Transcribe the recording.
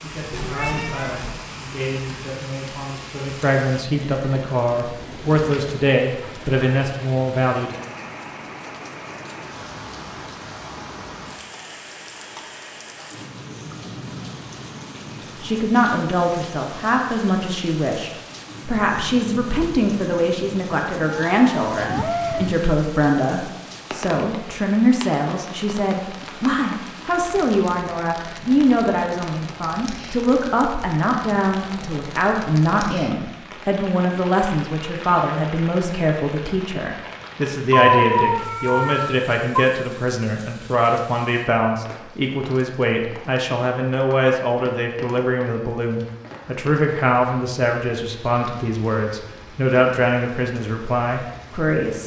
Fragments heaped up in the car, worthless today, but of inestimable value. She could not indulge herself half as much as she wished. "Perhaps she's repenting for the way she's neglected her grandchildren," interposed Brenda. So, trimming her sails, she said, "Why, how silly you are, Nora. You know that I was only fun. To look up and not down, to look out and not in," had been one of the lessons which her father had been most careful to teach her. "This is the idea, Dick. You'll admit that if I can get to the prisoner and throw out a quantity of ballast equal to his weight, I shall have in no wise altered the equilibrium of the balloon." A terrific howl from the savages responded to these words, no doubt drowning the prisoner's reply. "Grace,